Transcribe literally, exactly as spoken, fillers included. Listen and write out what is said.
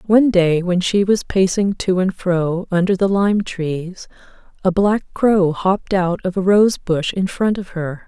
One day, when she was pacing to and fro under the lime trees, a black crow hopped out of a rose bush in front of her.